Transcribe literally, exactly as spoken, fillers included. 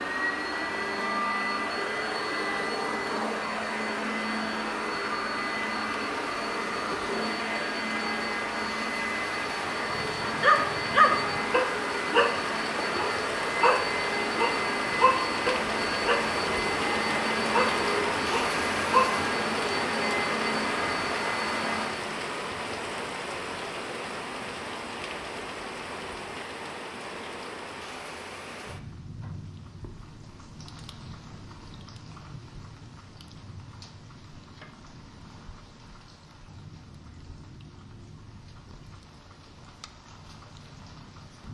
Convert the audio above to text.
(no speech)